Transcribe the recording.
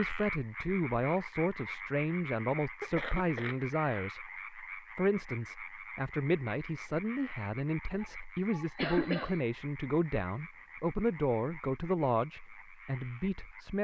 was fretted, too, by all sorts of strange and almost surprising desires. For instance, after midnight he suddenly had an intense, irresistible inclination to go down, open the door, go to the lodge, and beat Smerod.